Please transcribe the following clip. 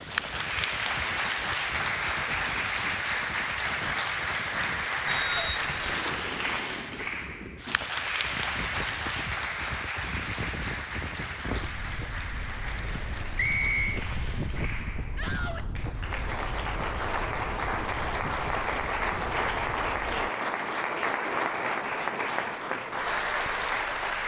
(no speech)